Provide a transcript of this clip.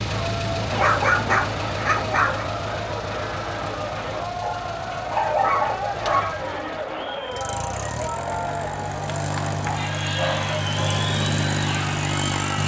(no speech)